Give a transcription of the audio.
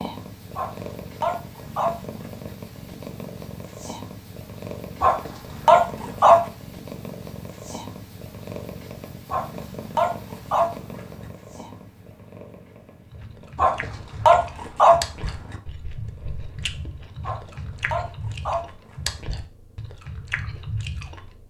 (no speech)